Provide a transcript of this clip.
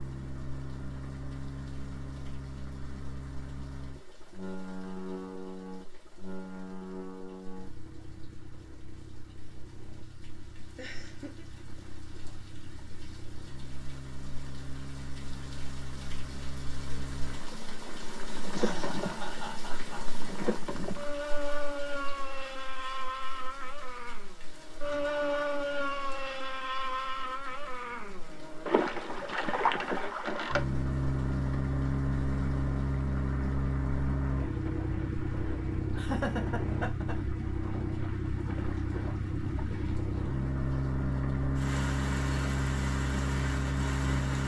(no speech)